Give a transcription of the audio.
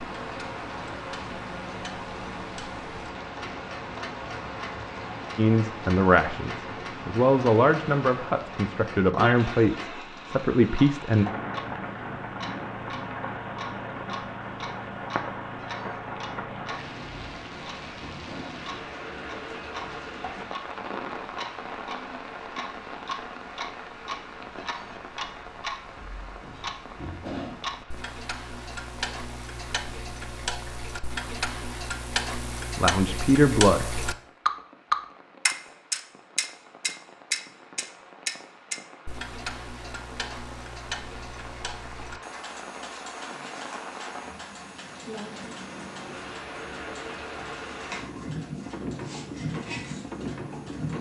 And the rations, as well as a large number of huts constructed of iron plates, separately pieced and lounged Peter Blood.